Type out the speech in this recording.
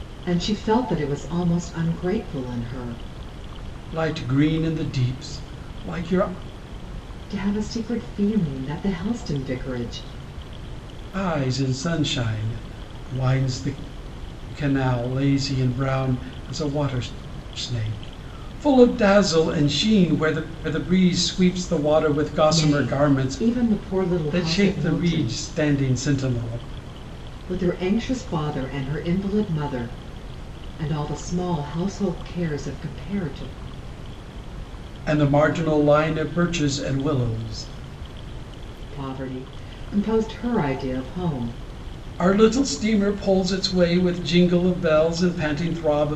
and she felt that it was almost ungrateful in her. Light green in the deeps, like your... To have a secret feeling that the Helston vicarage... Eyes in sunshine, winds the canal, lazy and brown as a water snake, full of dazzle and sheen, where the breeze sweeps the water with gossamer garments, even the poor little that shape the reeds standing sentinel. With her anxious father and her invalid mother, and all the small household cares of comparative, and the marginal line of birches and willows. Poverty composed her idea of home. Our little steamer pulls its way with jingle of bells and panting throb